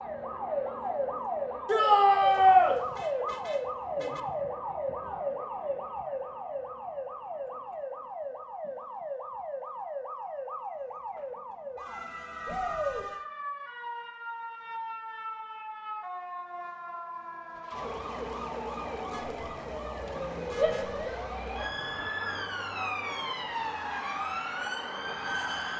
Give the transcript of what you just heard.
(no speech)